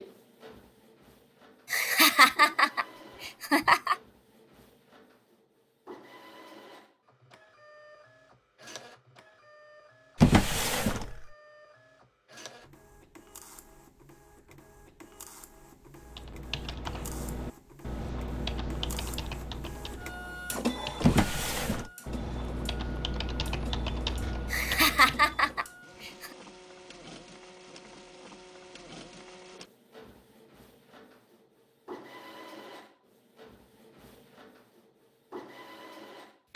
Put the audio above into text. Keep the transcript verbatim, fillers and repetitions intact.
(no speech)